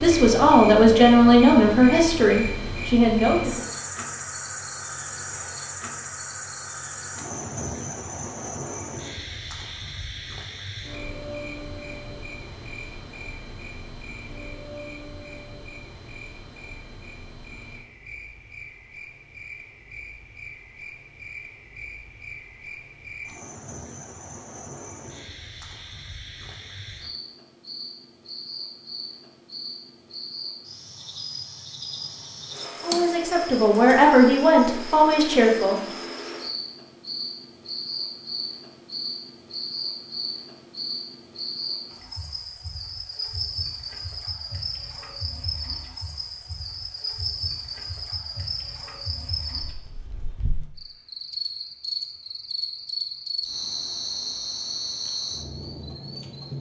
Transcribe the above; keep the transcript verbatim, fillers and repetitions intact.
This was all that was generally known of her history. She had no... acceptable wherever he went, always cheerful.